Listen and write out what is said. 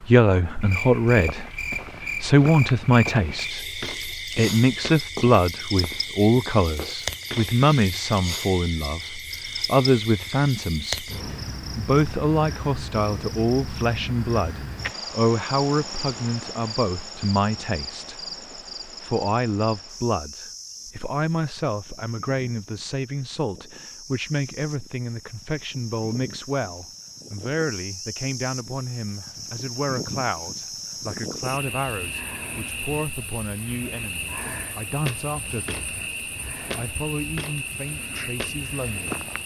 yellow and hot red. So wanteth my taste. It mixeth blood with all colours. With mummies some fall in love, others with phantoms. Both alike hostile to all flesh and blood. Oh, how repugnant are both to my taste. For I love blood. If I myself am a grain of the saving salt, which make everything in the confection bowl mix well, verily there came down upon him as it were a cloud, like a cloud of arrows, which poureth upon a new enemy. I dance after thee. I follow even faint Tracy's lonely.